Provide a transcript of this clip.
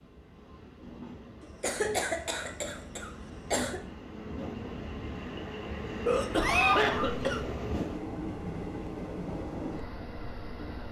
(no speech)